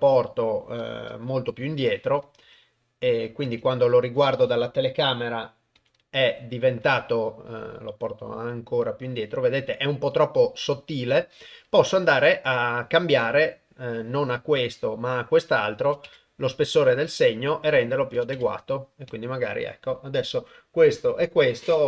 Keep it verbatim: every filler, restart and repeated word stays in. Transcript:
porto eh, molto più indietro, e quindi quando lo riguardo dalla telecamera è diventato, eh, lo porto ancora più indietro, vedete è un po' troppo sottile. Posso andare a cambiare, eh, non a questo ma a quest'altro, lo spessore del segno e renderlo più adeguato, e quindi magari ecco adesso questo e questo